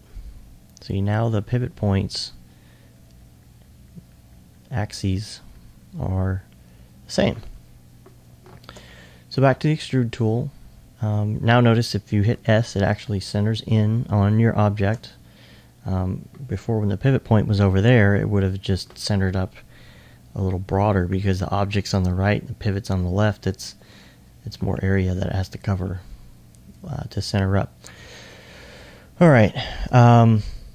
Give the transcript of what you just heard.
See, now the pivot points axes are the same. So back to the extrude tool. Now notice if you hit S, it actually centers in on your object. Before, when the pivot point was over there, it would have just centered up a little broader because the object's on the right, the pivot's on the left. It's more area that it has to cover to center up. All right.